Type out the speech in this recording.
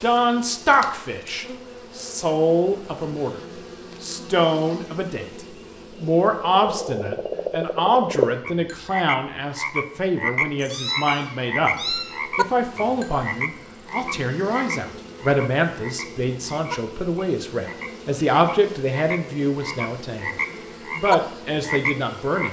John Stockfish, soul of a mortar, stone of a date, more obstinate and obdurate than a clown asks a favor when he has his mind made up. If I fall upon you, I'll tear your eyes out. Rhadamanthus bade Sancho put away his ring, as the object they had in view was now attained. But, as they did not burn